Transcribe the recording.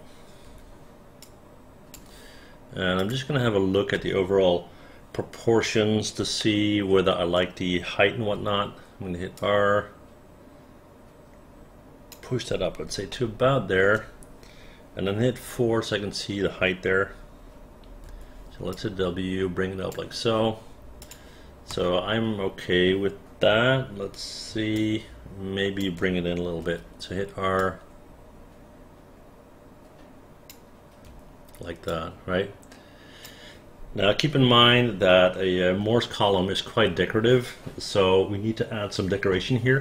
And I'm just going to have a look at the overall proportions to see whether I like the height and whatnot. I'm going to hit R, push that up, let's say to about there, and then hit 4 so I can see the height there. So let's hit W, bring it up like so. So I'm okay with that. Let's see, maybe bring it in a little bit. So hit R, like that, right? Now keep in mind that a Morse column is quite decorative, so we need to add some decoration here.